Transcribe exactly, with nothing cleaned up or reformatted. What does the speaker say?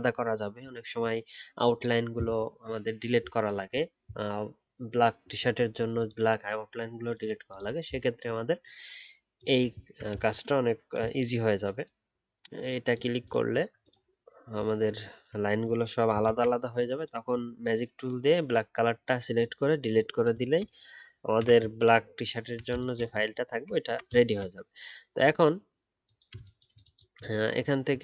আলাদা করা যাবে। অনেক সময় আউটলাইন গুলো আমাদের ডিলিট করা লাগে, ব্ল্যাক টি শার্টের জন্য ব্ল্যাক আউটলাইন গুলো ডিলিট করা লাগে, সেক্ষেত্রে আমাদের এই কাজটা অনেক ইজি হয়ে যাবে। এটা ক্লিক করলে আমাদের লাইনগুলো সব আলাদা আলাদা হয়ে যাবে। তখন ম্যাজিক টুল দিয়ে ব্ল্যাক কালারটা সিলেক্ট করে ডিলিট করে দিলেই আমাদের ব্ল্যাক টি শার্টের জন্য যে ফাইলটা থাকবে এটা রেডি হয়ে যাবে। তো এখন এখান থেকে